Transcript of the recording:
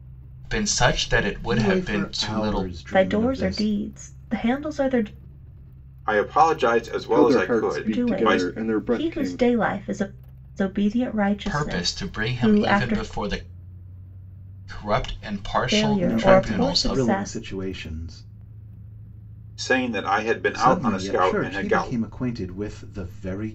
been such that it would have been too little. Thy doors are deeds. The handles are their... I apologized as well as I could. He whose day life is obedient righteousness, purpose to bring him even before the corrupt and partial tribunals of situations. Saying that I had been out on a scout and had became acquainted with the very